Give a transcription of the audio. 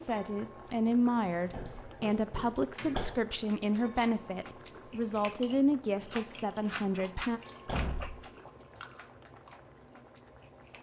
feted and admired, and a public subscription in her benefit resulted in a gift of £700.